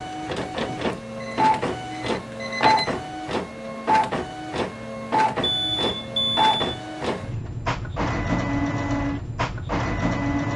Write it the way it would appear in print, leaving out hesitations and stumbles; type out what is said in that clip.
(no speech)